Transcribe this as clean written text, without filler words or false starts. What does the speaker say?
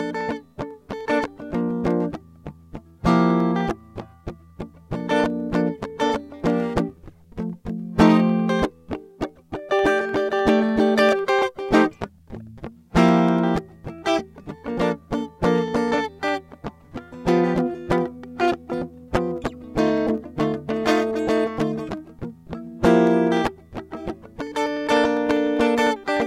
(no speech)